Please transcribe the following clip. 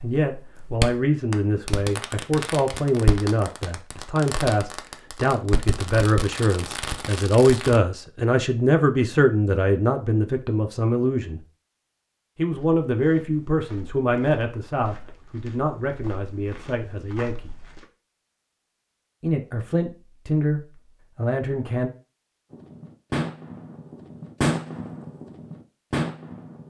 And yet, while I reasoned in this way, I foresaw plainly enough that, as time passed, doubt would get the better of assurance, as it always does, and I should never be certain that I had not been the victim of some illusion. He was one of the very few persons whom I met at the South who did not recognize me at sight as a Yankee. In it are flint, tinder, a lantern,